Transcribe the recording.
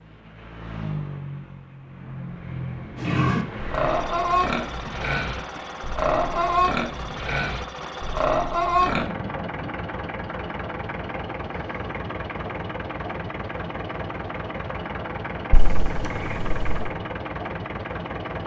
(no speech)